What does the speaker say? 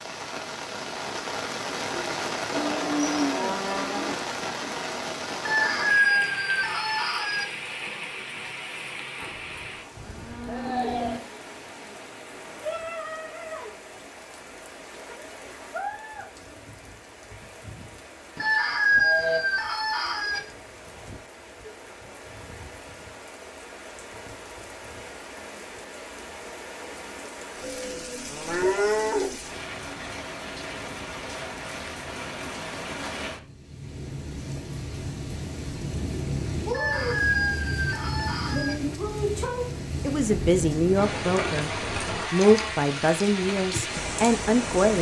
It was a busy New York broker, moved by buzzing wheels and uncoiling